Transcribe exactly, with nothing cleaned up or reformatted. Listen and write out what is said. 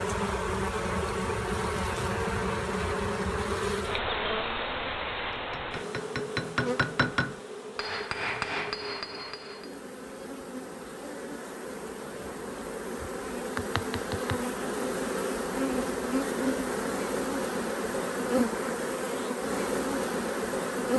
(no speech)